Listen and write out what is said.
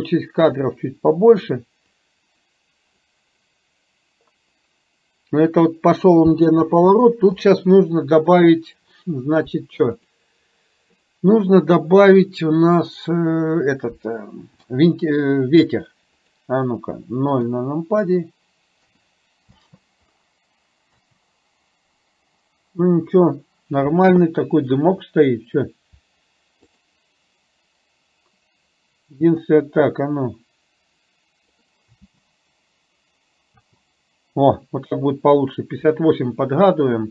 получить кадров чуть побольше. Это вот пошел он где на поворот. Тут сейчас нужно добавить, значит, что? Нужно добавить у нас ветер. А ну-ка, 0 на нампаде. Ну ничего, нормальный такой дымок стоит. Что? Единственное так, оно. О, вот так будет получше. 58 подгадываем.